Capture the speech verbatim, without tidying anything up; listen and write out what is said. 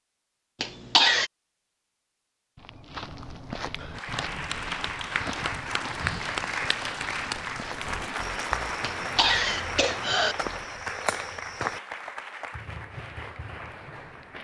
(no speech)